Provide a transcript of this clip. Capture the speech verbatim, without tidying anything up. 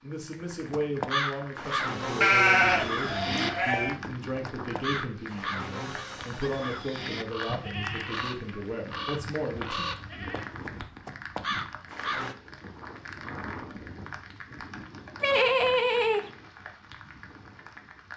Submissive way of bringing on the customer to the table was good, and he, he ate and drank what they gave him to eat and drink, and put on the cloak and other wrappings that they gave him to wear. What's more, the tea...